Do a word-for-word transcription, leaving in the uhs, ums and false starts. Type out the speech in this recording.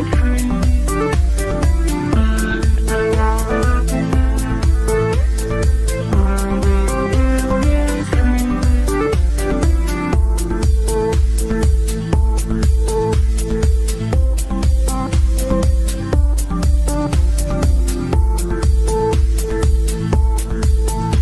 (no speech)